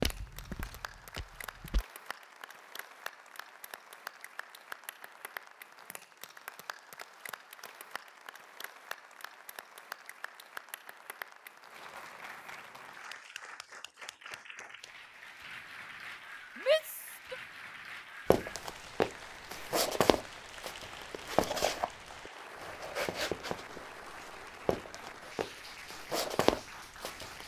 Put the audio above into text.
(no speech)